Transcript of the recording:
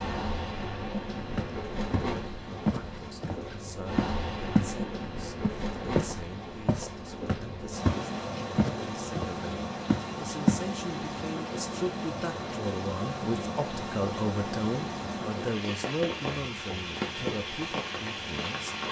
Strictly tactual one with optical overtone, but there was no emotional therapeutic influence.